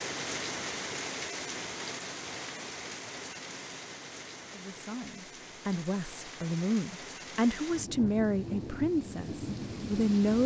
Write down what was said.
Of the sun and west of the moon, and who was to marry a princess with a nose